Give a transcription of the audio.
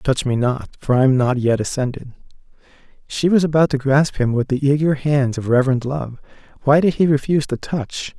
Touch me not, for I am not yet ascended. She was about to grasp him with the eager hands of reverent love. Why did he refuse the touch?